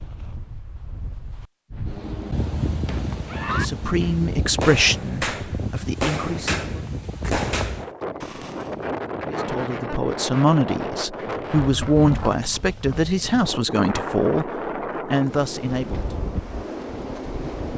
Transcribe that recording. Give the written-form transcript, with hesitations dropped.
The supreme expression of the increasing is told of the poet Simonides, who was warned by a spectre that his house was going to fall, and thus enabled